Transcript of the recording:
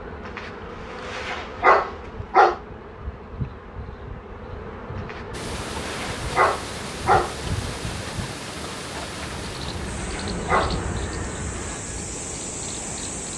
(no speech)